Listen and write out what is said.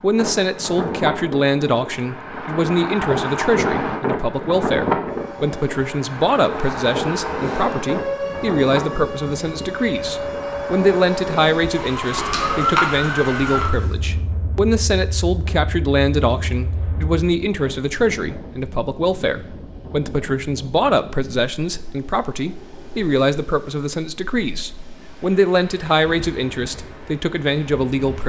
When the Senate sold captured lands at auction, it was in the interest of the treasury and the public welfare. When the patricians bought up possessions and property, they realized the purpose of the Senate's decrees. When they lent at high rates of interest, they took advantage of a legal privilege. When the Senate sold captured lands at auction, it was in the interest of the treasury and the public welfare. When the patricians bought up possessions and property, they realized the purpose of the Senate's decrees. When they lent at high rates of interest, they took advantage of a legal privilege.